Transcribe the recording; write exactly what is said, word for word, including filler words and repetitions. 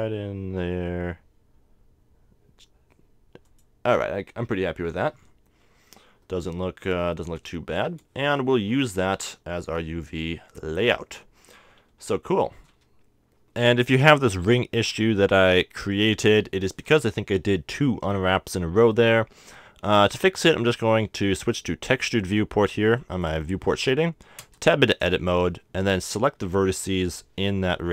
Right in there. All right, I, I'm pretty happy with that. Doesn't look uh, doesn't look too bad, and we'll use that as our U V layout. So cool. And if you have this ring issue that I created, it is because I think I did two unwraps in a row there. Uh, to fix it, I'm just going to switch to textured viewport here on my viewport shading, tab into edit mode, and then select the vertices in that ring.